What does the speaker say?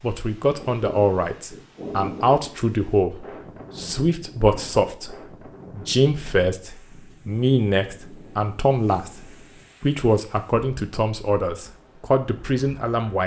But we got under all right and out through the hole. Swift but soft. Jim first, me next, and Tom last, which was according to Tom's orders. Caught the prison alarm wire.